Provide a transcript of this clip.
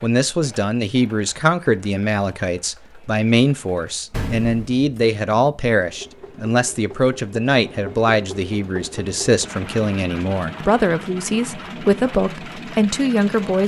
When this was done, the Hebrews conquered the Amalekites by main force, and indeed they had all perished, unless the approach of the night had obliged the Hebrews to desist from killing any more. Brother of Lucy's, with a book, and 2 younger boys